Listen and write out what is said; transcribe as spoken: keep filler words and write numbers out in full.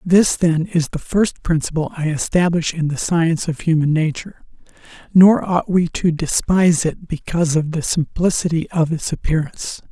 This, then, is the first principle I establish in the science of human nature. Nor ought we to despise it because of the simplicity of its appearance.